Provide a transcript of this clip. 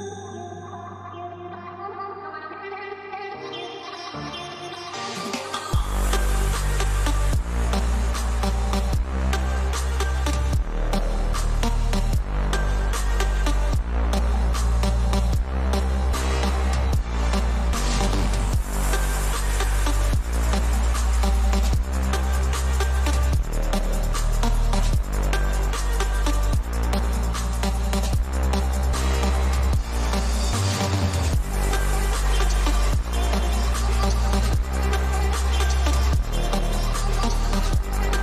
(no speech)